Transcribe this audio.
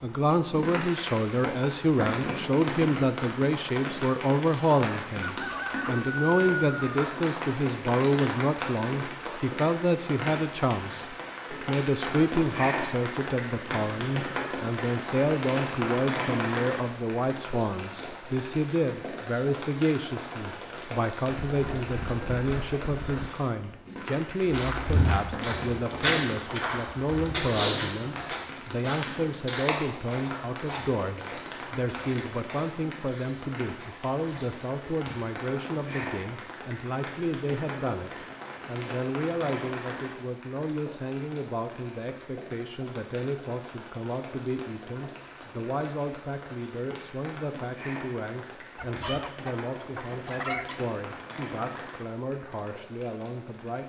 A glance over his shoulder as he ran showed him that the gray shapes were overhauling him, and knowing that the distance to his burrow was not long, he felt that he had a chance, made a sweeping half-circuit of the colony, and then sailed on toward the Mere of the White Swans. This he did, very sagaciously, by cultivating the companionship of his kind. Gently enough perhaps, but with a firmness which left no room for argument, the youngsters had all been turned out of doors. There seemed but one thing for them to do, to follow the southward migration of the game, and lightly they had done it. And then realizing that it was no use hanging about in the expectation that any fox would come out to be eaten, the wise old pack leader swung the pack into ranks and swept them off to hunt other quarry. Ducks clamored harshly along the bright